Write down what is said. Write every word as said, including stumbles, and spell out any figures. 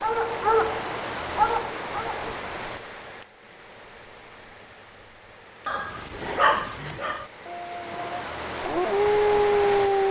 (no speech)